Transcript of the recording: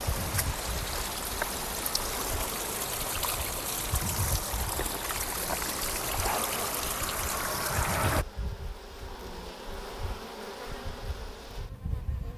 (no speech)